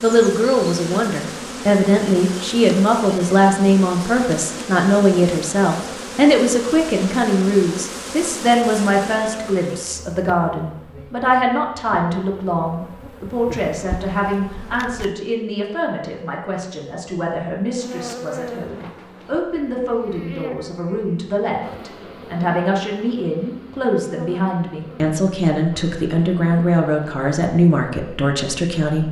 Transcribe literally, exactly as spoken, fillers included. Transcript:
The little girl was a wonder. Evidently, she had muffled his last name on purpose, not knowing it herself. And it was a quick and cunning ruse. This then was my first glimpse of the garden. But I had not time to look long. The portress, after having answered in the affirmative my question as to whether her mistress was at home, opened the folding doors of a room to the left, and having ushered me in, closed them behind me. Ansel Cannon took the Underground Railroad cars at Newmarket, Dorchester County,